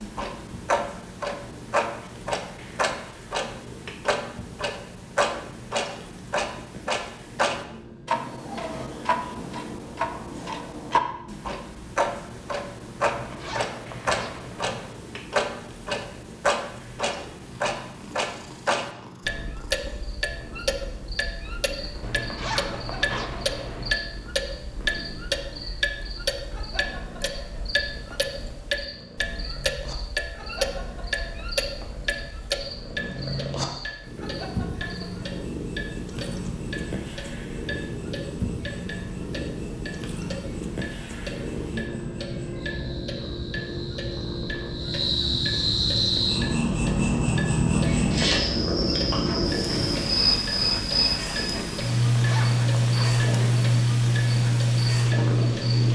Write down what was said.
(no speech)